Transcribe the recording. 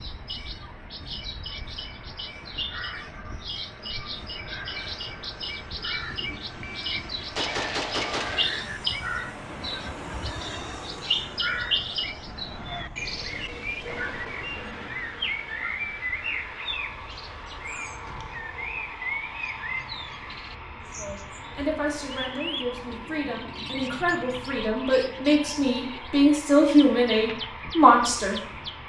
And if I surrender, it gives me freedom, an incredible freedom, but makes me, being still human, a monster.